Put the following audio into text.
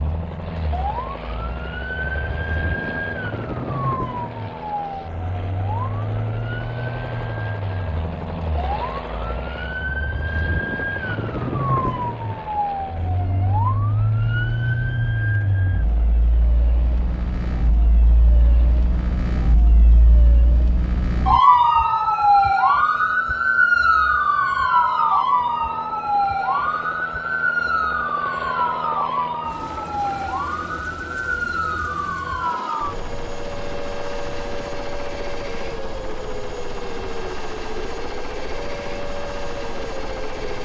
(no speech)